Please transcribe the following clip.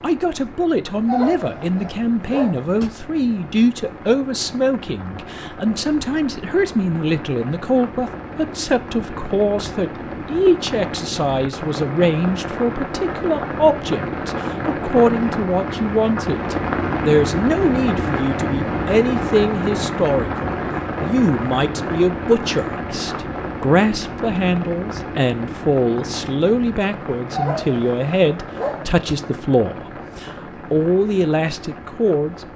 I got a bullet on the liver in the campaign of '03 due to over-smoking, and sometimes it hurt me a little in the cold weather, except of course that each exercise was arranged for a particular object according to what you wanted. There's no need for you to be anything historical. You might be a butcherist. Grasp the handles and fall slowly backwards until your head touches the floor. All the elastic cords